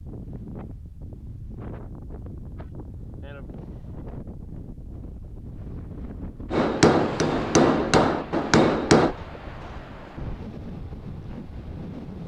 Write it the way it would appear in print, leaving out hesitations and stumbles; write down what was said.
(no speech)